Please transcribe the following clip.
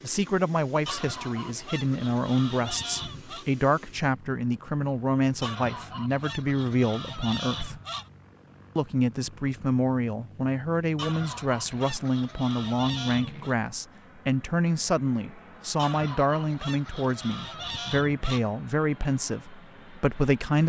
The secret of my wife's history is hidden in our own breasts, a dark chapter in the criminal romance of life, never to be revealed upon earth. Looking at this brief memorial, when I heard a woman's dress rustling upon the long rank grass, and turning suddenly, saw my darling coming towards me, very pale, very pensive, but with a kind